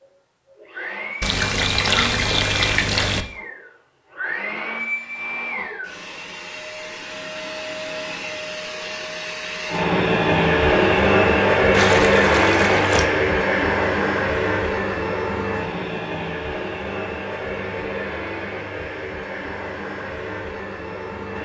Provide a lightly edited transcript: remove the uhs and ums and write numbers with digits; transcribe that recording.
(no speech)